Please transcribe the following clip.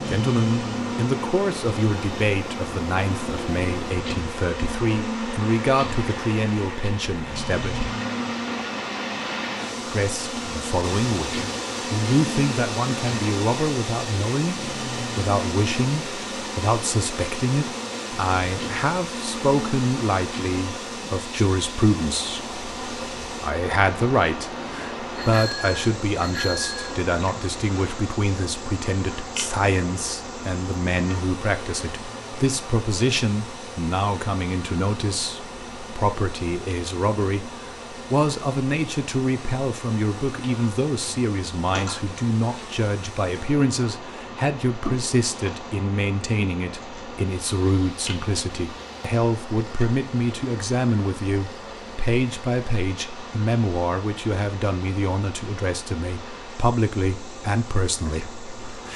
Gentlemen, in the course of your debate of the 9th of May 1833 in regard to the triennial pension establishment, pressed the following way: do you think that one can be a robber without knowing it, without wishing, without suspecting it? I have spoken lightly of jurisprudence. I had the right, but I should be unjust did I not distinguish between this pretended science and the men who practice it. This proposition, now coming into notice, property is robbery, was of a nature to repel from your book even those serious minds who do not judge by appearances, had you persisted in maintaining it in its rude simplicity. Health would permit me to examine with you, page by page, the memoir which you have done me the honor to address to me, publicly and personally.